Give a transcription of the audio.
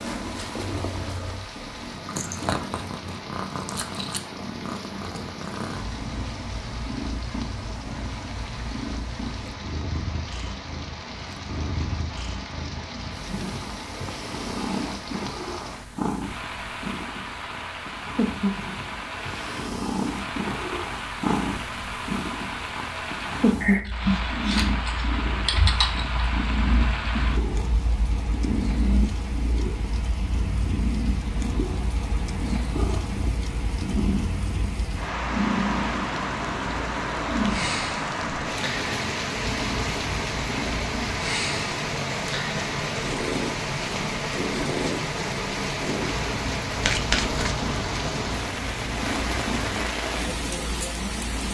(no speech)